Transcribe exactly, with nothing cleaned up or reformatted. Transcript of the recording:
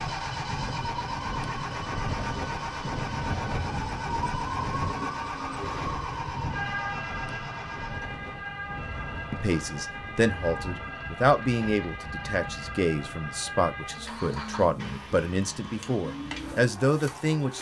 Paces, then halted, without being able to detach his gaze from the spot which his foot had trodden but an instant before, as though the thing which